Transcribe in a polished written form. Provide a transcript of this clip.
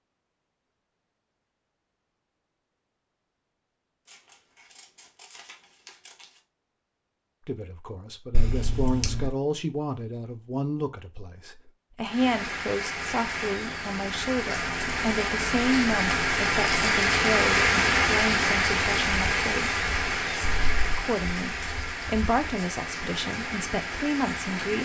To it, of course, but I guess Florence got all she wanted out of one look at a place. A hand closed softly on my shoulder, and at the same moment I felt something carried and throwing some suggestion my way. Accordingly, embarked on this expedition, and spent 3 months in Greece